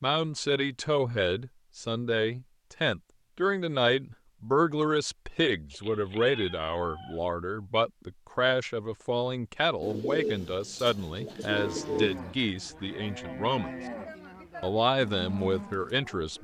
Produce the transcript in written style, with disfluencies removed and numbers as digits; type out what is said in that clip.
Mound City Towhead, Sunday, 10th. During the night, burglarious pigs would have raided our larder, but the crash of a falling kettle awakened us suddenly, as did geese the ancient Romans. Ally them with her interest